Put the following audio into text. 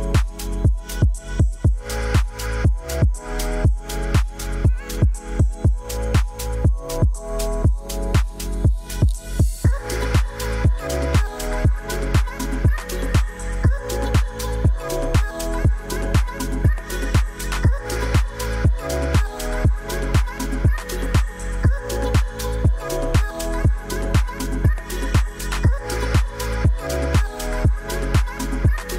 (no speech)